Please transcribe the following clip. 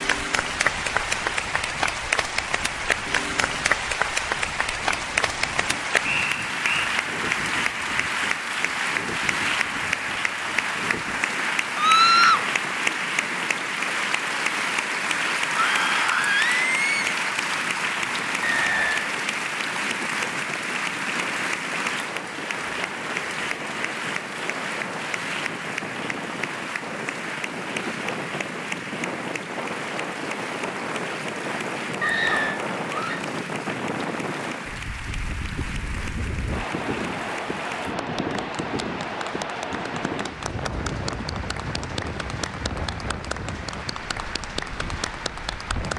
(no speech)